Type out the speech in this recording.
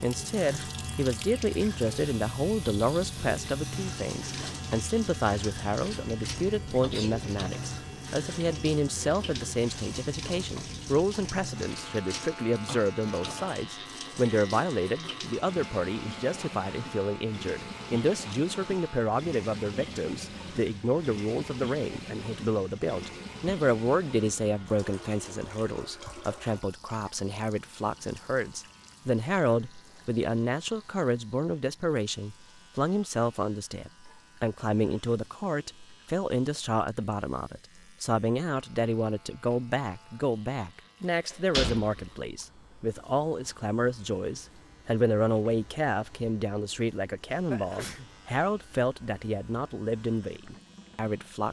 Instead, he was deeply interested in the whole dolorous quest of the two things, and sympathized with Harold on a disputed point in mathematics, as if he had been himself at the same stage of education. Rules and precedents should be strictly observed on both sides. When they are violated, the other party is justified in feeling injured. In thus usurping the prerogative of their victims, they ignored the rules of the ring and hit below the belt. Never a word did he say of broken fences and hurdles, of trampled crops and harried flocks and herds. Then Harold, with the unnatural courage born of desperation, flung himself on the step, and climbing into the cart, fell in the straw at the bottom of it, sobbing out that he wanted to go back, go back. Next, there was the marketplace, with all its clamorous joys, and when a runaway calf came down the street like a cannonball, Harold felt that he had not lived in vain. Arid flocks